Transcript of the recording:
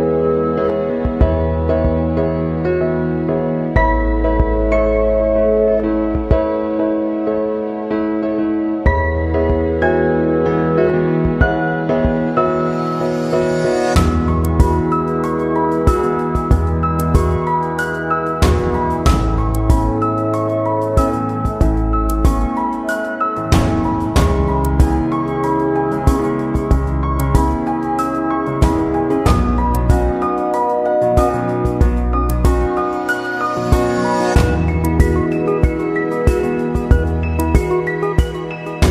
(no speech)